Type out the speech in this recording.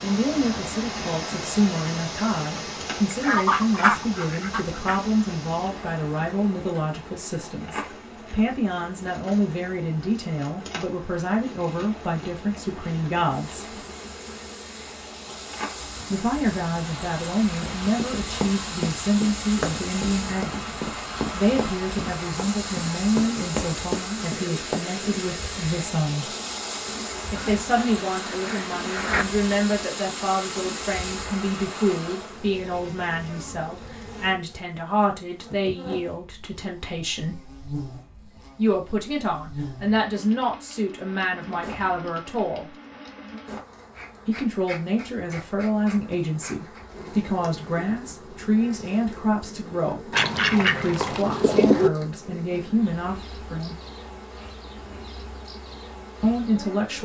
When dealing with acidic faults of sumo in Akkad, consideration must be given to the problems involved by the rival mythological systems. Pantheons not only varied in detail, but were presided over by different supreme gods. The fire gods of Babylonia never achieved the ascendancy of the Indian heaven. They appear to have resembled him mainly insofar as he is connected with the sun. If they suddenly want a little money and remember that their father's old friend can be befooled, being an old man himself, and tender-hearted, they yield to temptation. You are putting it on, and that does not suit a man of my caliber at all. He controlled nature as a fertilizing agency. He caused grass, trees, and crops to grow. He increased flocks and herds and gave human offspring. Own intellectual